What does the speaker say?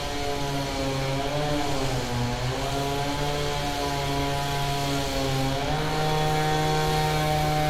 (no speech)